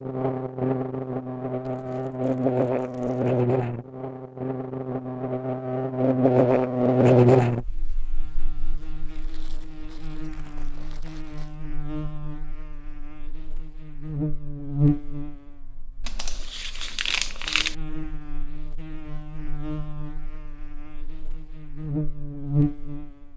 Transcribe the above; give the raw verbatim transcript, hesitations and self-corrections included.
(no speech)